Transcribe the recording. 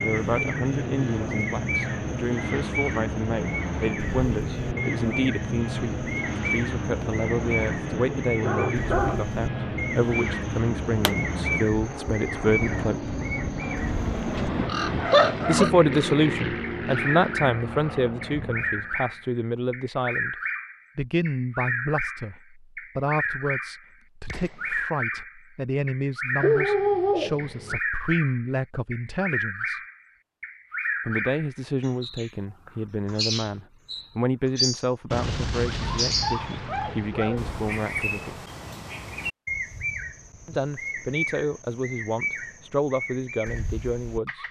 There were about 100 Indians and blacks. During the first fortnight in May, they did wonders. It was indeed a clean sweep. The trees were cut to level the earth to wait the day when their roots would be got out, over which the coming spring would still spread its verdant cloak. This avoided dissolution, and from that time the frontier of the two countries passed through the middle of this island. Begin by bluster, but afterwards to take fright at the enemy's numbers shows a supreme lack of intelligence. From the day his decision was taken, he had been another man, and when he busied himself about the preparations for the expedition, he regained his former activity. Done, Benito, as was his wont, strolled off with his gun into the adjoining woods.